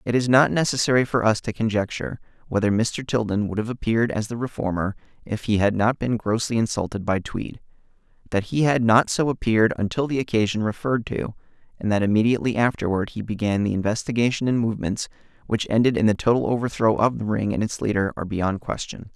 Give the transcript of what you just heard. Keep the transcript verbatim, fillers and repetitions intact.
It is not necessary for us to conjecture whether Mister Tilden would have appeared as the reformer if he had not been grossly insulted by Tweed. That he had not so appeared until the occasion referred to, and that immediately afterward he began the investigation and movements which ended in the total overthrow of the ring and its leader, are beyond question.